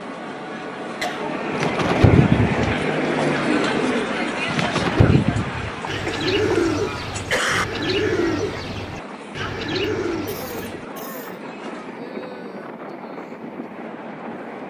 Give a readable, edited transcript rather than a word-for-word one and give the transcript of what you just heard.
(no speech)